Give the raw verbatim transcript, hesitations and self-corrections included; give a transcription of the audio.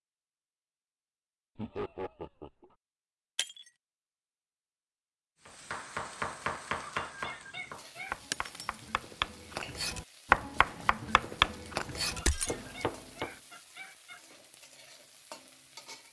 (no speech)